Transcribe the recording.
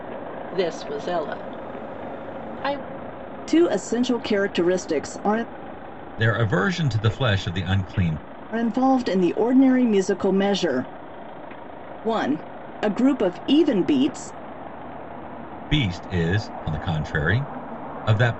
This was Ella. Two essential characteristics are their aversion to the flesh of the unclean are involved in the ordinary musical measure. 1. A group of even beats. Beast is, on the contrary, of that